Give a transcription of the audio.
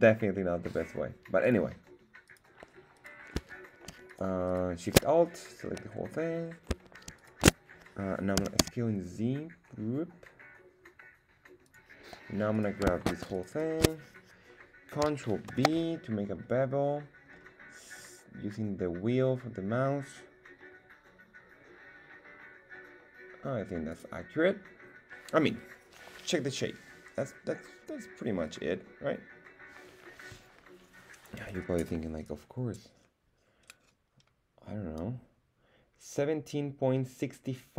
definitely not the best way. But anyway. Shift Alt, select the whole thing. Now I'm gonna SQL in Z group. Now I'm gonna grab this whole thing. Control B to make a bevel using the wheel for the mouse. I think that's accurate. I mean, check the shape. That's pretty much it, right? Yeah, you're probably thinking like, of course. I don't know. 17.65